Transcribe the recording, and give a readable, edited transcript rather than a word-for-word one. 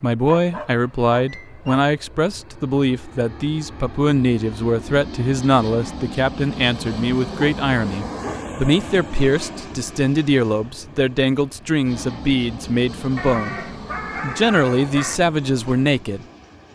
"My boy," I replied. When I expressed the belief that these Papuan natives were a threat to his Nautilus, the captain answered me with great irony. Beneath their pierced, distended earlobes, there dangled strings of beads made from bone. Generally, these savages were naked.